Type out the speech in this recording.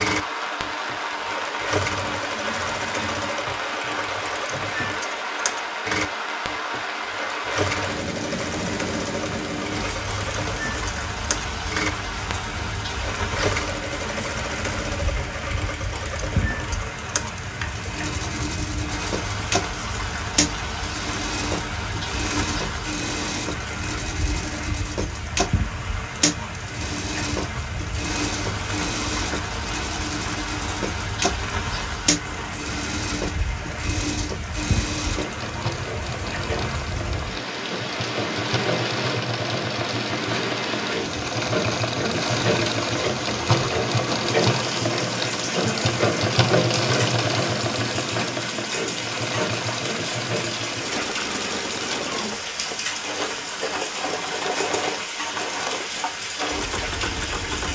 (no speech)